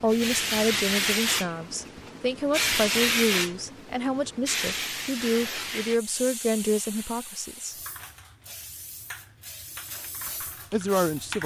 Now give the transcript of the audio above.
Oh, you misguided dinner-giving snobs, think how much pleasure you lose, and how much mischief you do with your absurd grandeurs and hypocrisies. As there are in civil